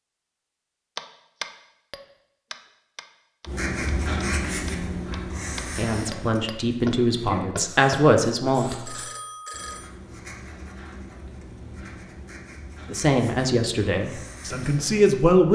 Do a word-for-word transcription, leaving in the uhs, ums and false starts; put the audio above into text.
Hands plunged deep into his pockets, as was his wallet. The same as yesterday. Some can see as well